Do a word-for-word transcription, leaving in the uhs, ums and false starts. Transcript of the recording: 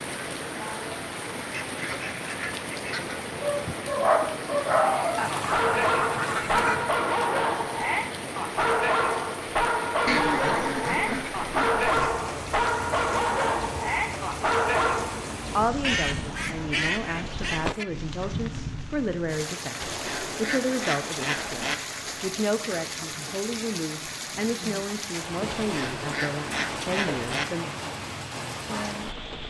All the embellishments I need now ask the passengers indulgence for literary defects, which are the result of inexperience, which no correction can wholly remove, and which no one sees more plainly after the last ten years than